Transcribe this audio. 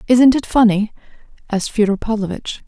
"Isn't it funny?" asked Fyodor Pavlovitch.